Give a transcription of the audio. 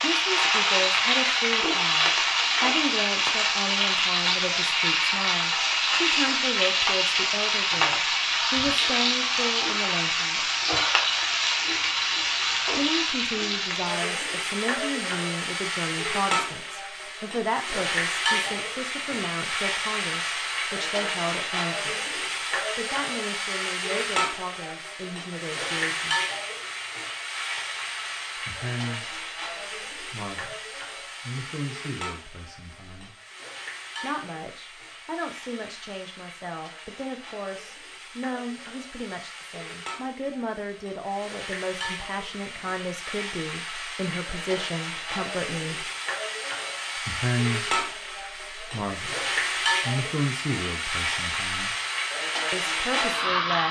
Mrs. Eagles had a shrewd eye. Having glanced at Annie and Tom with a discreet smile, she turned her look towards the elder girl, who was standing full in the lamplight. Henry continued desirous of cementing his union with the German Protestants, and for that purpose he sent Christopher Mount to a congress which they held at Frankfurt. But that minister made no great progress in his negotiations. Henry, well, are you feeling seaworld by some time? Not much. I don't see much change myself, but then of course, no, he's pretty much the same. My good mother did all that the most compassionate kindness could do in her position to comfort me. Henry, Margaret, are you feeling seaworld by some time? It's purposely left